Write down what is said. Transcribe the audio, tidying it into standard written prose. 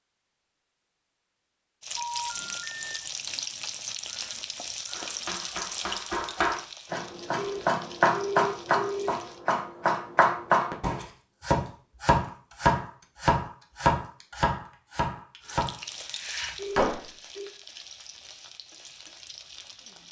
(no speech)